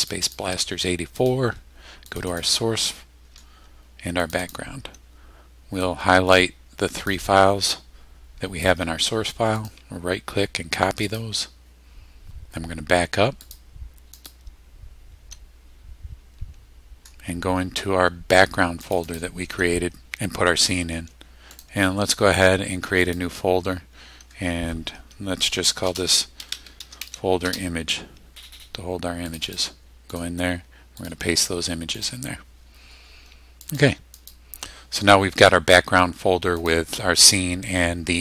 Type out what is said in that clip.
Space Blasters 84, go to our source and our background. We'll highlight the 3 files that we have in our source file. We'll right click and copy those. I'm going to back up and go into our background folder that we created and put our scene in. And let's go ahead and create a new folder, and let's just call this folder image to hold our images. Go in there, we're going to paste those images in there. Okay, so now we've got our background folder with our scene and the